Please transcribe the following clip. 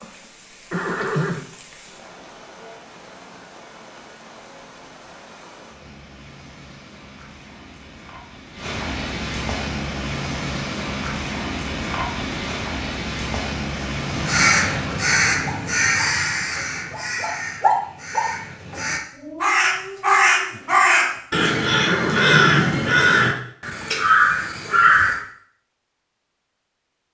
(no speech)